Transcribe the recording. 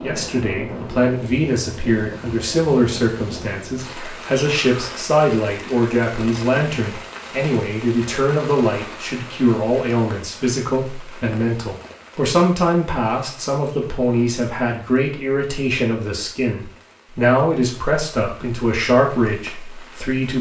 Yesterday, the planet Venus appeared under similar circumstances as a ship's side light or Japanese lantern. Anyway, the return of the light should cure all ailments, physical and mental. For some time past, some of the ponies have had great irritation of the skin. Now it is pressed up into a sharp ridge, 3 to